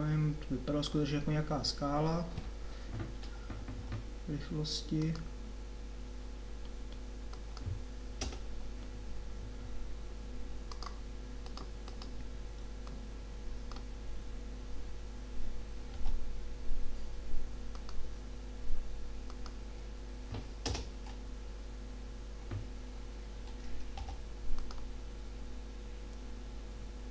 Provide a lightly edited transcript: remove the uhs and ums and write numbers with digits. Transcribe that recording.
To vypadalo skutečně jako nějaká skála rychlosti.